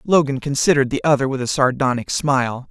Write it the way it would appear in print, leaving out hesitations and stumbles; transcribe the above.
Logan considered the other with a sardonic smile.